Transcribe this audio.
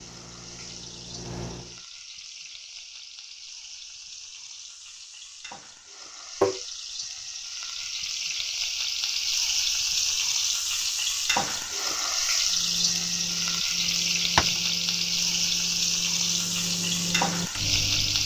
(no speech)